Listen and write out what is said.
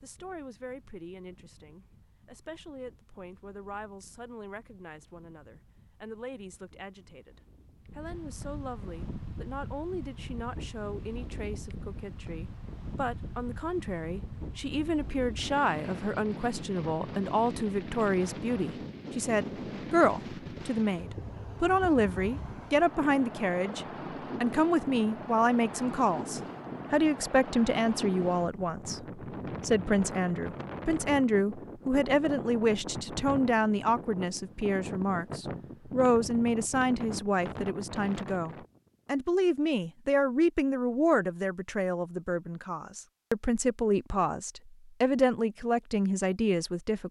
The story was very pretty and interesting, especially at the point where the rivals suddenly recognized one another, and the ladies looked agitated. Helene was so lovely that not only did she not show any trace of coquetry, but, on the contrary, she even appeared shy of her unquestionable and all too victorious beauty. She said, "Girl," to the maid, "put on a livery, get up behind the carriage, and come with me while I make some calls." "How do you expect him to answer you all at once?" said Prince Andrew. Prince Andrew, who had evidently wished to tone down the awkwardness of Pierre's remarks, rose and made a sign to his wife that it was time to go. "And believe me, they are reaping the reward of their betrayal of the Bourbon cause." Prince Hippolyte paused, evidently collecting his ideas with difficulty.